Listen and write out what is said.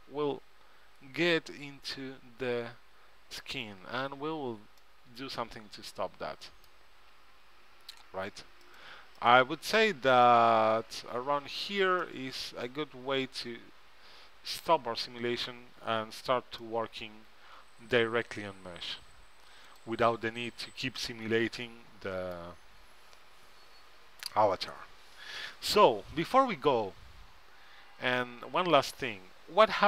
will get into the skin, and we will do something to stop that, right? I would say that around here is a good way to stop our simulation and start to working directly on mesh without the need to keep simulating the avatar. So before we go, and one last thing, what